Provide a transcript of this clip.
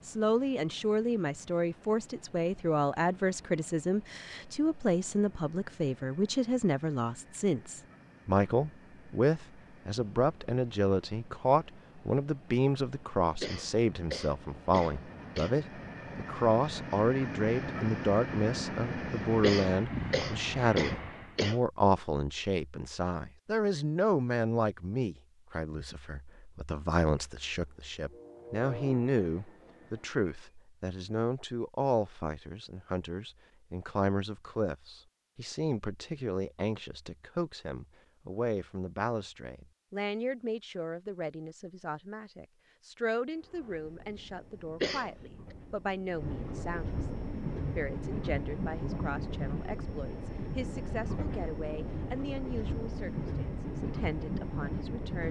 Slowly and surely, my story forced its way through all adverse criticism to a place in the public favor which it has never lost since. Michael, with as abrupt an agility, caught one of the beams of the cross and saved himself from falling. Above it, the cross, already draped in the dark mists of the borderland, was shadowy and more awful in shape and size. "There is no man like me," cried Lucifer, with a violence that shook the ship. Now he knew the truth that is known to all fighters and hunters and climbers of cliffs. He seemed particularly anxious to coax him away from the balustrade. Lanyard made sure of the readiness of his automatic, strode into the room, and shut the door quietly, but by no means soundlessly. The spirits engendered by his cross-channel exploits, his successful getaway, and the unusual circumstances attendant upon his return